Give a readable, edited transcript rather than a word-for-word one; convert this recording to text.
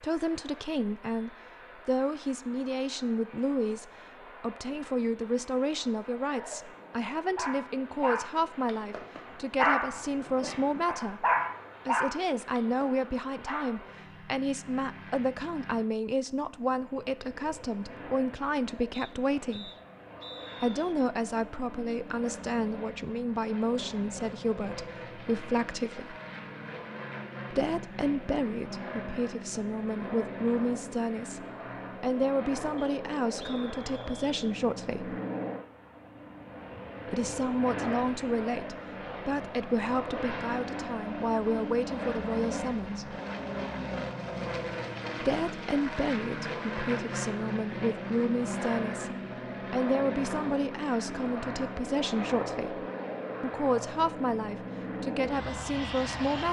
Tell them to the king, and, though his mediation with Louis, obtain for you the restoration of your rights. I haven't lived in courts half my life to get up a scene for a small matter. As it is, I know we are behind time, and the count, is not one who is accustomed or inclined to be kept waiting." "I don't know as I properly understand what you mean by emotion," said Hubert, reflectively. "Dead and buried," repeated Sir Norman with gloomy sternness, "and there will be somebody else coming to take possession shortly. It is somewhat long to relate, but it will help to beguile the time while we are waiting for the royal summons." "Dead and buried," repeated Sir Norman with gloomy sternness, "and there will be somebody else coming to take possession shortly. In courts half my life to get up a scene for a small matter."